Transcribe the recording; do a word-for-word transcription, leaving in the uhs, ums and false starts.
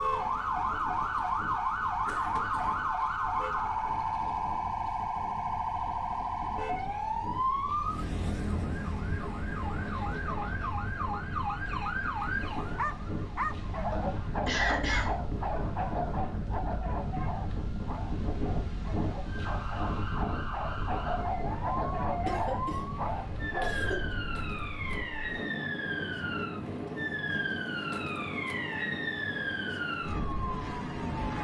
(no speech)